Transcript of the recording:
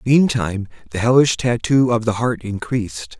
Meantime, the hellish tattoo of the heart increased.